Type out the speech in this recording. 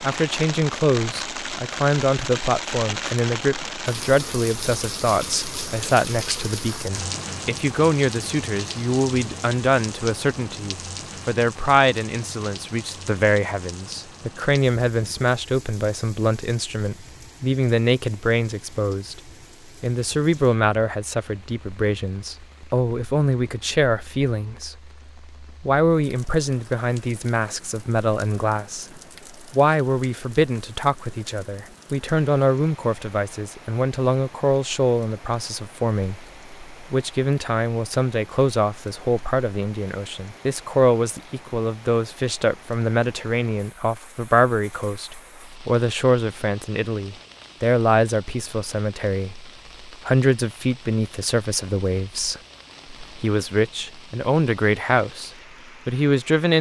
After changing clothes, I climbed onto the platform, and in the grip of dreadfully obsessive thoughts, I sat next to the beacon. If you go near the suitors, you will be undone to a certainty, for their pride and insolence reached the very heavens. The cranium had been smashed open by some blunt instrument, leaving the naked brains exposed, and the cerebral matter had suffered deep abrasions. Oh, if only we could share our feelings! Why were we imprisoned behind these masks of metal and glass? Why were we forbidden to talk with each other? We turned on our Ruhmkorff devices and went along a coral shoal in the process of forming, which given time will someday close off this whole part of the Indian Ocean. This coral was the equal of those fished up from the Mediterranean off the Barbary coast, or the shores of France and Italy. There lies our peaceful cemetery, hundreds of feet beneath the surface of the waves. He was rich and owned a great house, but he was driven